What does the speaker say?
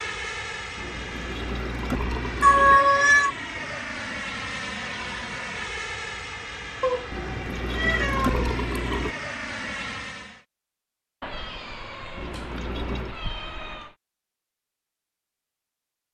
(no speech)